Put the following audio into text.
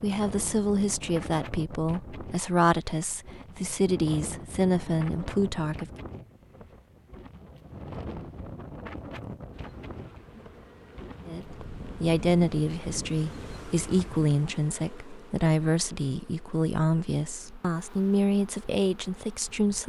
We have the civil history of that people, as Herodotus, Thucydides, Xenophon, and Plutarch. The identity of history is equally intrinsic, the diversity equally obvious, lost in myriads of age and thick-strewn